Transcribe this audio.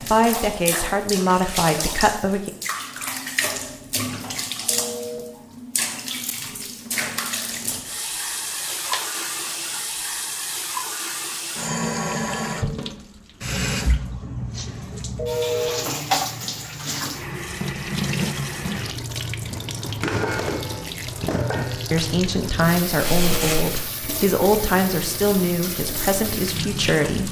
5 decades hardly modified to cut the wicket. Ancient times are only old. His old times are still new. His present is futurity.